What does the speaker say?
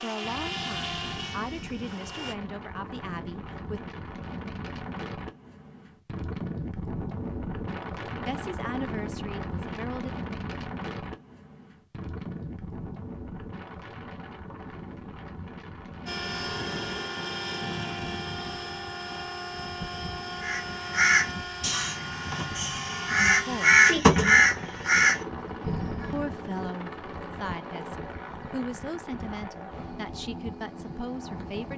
For a long time, Ida treated Mr. Wendover of the Abbey with Bessie's anniversary was heralded. Poor fellow, sighed Bessie, who was so sentimental that she could but suppose her favorite